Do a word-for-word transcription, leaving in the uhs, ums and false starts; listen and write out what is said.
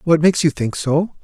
What makes you think so?